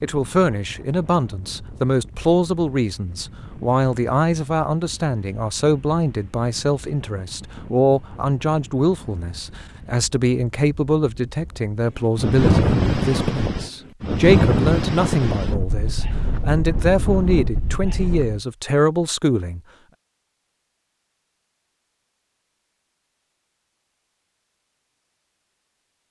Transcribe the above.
It will furnish in abundance the most plausible reasons, while the eyes of our understanding are so blinded by self-interest or unjudged willfulness as to be incapable of detecting their plausibility of this place. Jacob learnt nothing by all this, and it therefore needed 20 years of terrible schooling